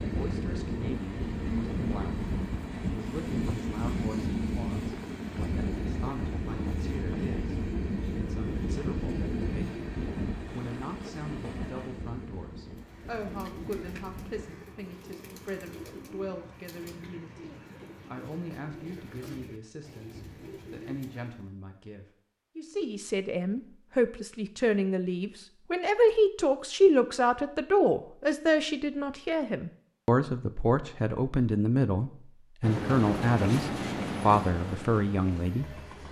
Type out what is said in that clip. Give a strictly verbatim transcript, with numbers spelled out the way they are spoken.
boisterous Canadian was black. He was looking at his loud voice and applause, like that of astonishment might consider it is, in some considerable behavior. When a knock sounded at the double front doors. Oh, how good and how pleasant the penitent brethren to dwell together in unity. I only ask you to give me the assistance that any gentleman might give. You see, said M, hopelessly turning the leaves, whenever he talks she looks out at the door, as though she did not hear him. The doors of the porch had opened in the middle, and Colonel Adams, father of the furry young lady,